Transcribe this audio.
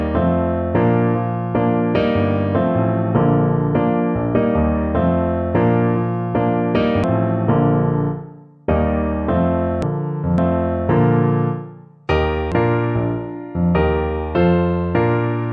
(no speech)